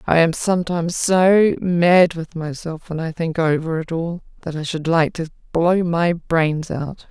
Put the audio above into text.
I am sometimes so mad with myself when I think over it all that I should like to blow my brains out.